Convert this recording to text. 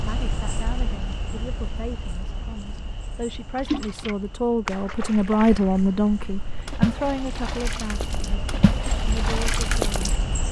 Maddie sat down again with little faith in his promise, though she presently saw the tall girl putting a bridle on the donkey and throwing a couple of bags at her, and the doors were closed.